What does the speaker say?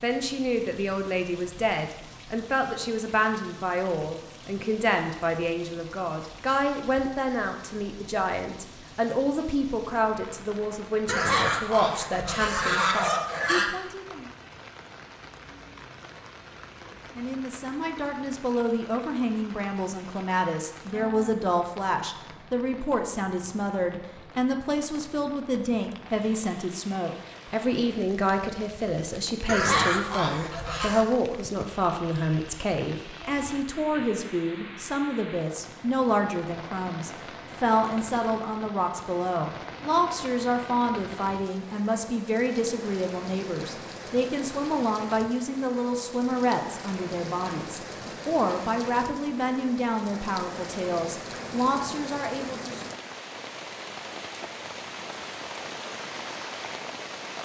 Then she knew that the old lady was dead, and felt that she was abandoned by all, and condemned by the angel of God. Guy went then out to meet the giant, and all the people crowded to the walls of Winchester to watch their champion fight. And in the semi-darkness below the overhanging brambles and clematis, there was a dull flash. The report sounded smothered, and the place was filled with the dank, heavy-scented smoke. Every evening Guy could hear Phyllis as she paced to and fro, for her walk was not far from the hermit's cave. As he tore his food, some of the bits, no larger than crumbs, fell and settled on the rocks below. Lobsters are fond of fighting and must be very disagreeable neighbors. They can swim along by using the little swimmerettes under their bodies, or by rapidly bending down their powerful tails. Lobsters are able to